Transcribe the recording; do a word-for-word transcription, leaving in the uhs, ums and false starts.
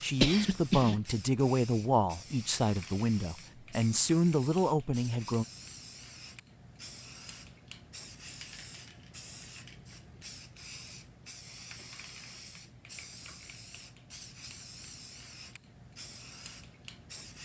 She used the bone to dig away the wall each side of the window, and soon the little opening had grown.